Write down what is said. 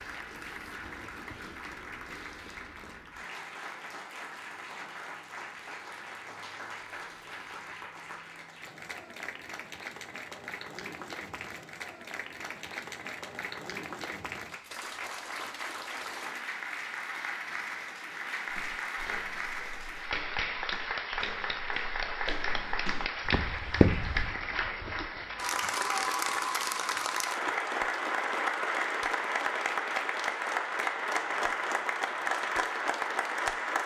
(no speech)